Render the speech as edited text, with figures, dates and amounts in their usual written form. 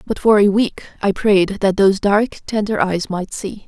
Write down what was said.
But for a week I prayed that those dark, tender eyes might see.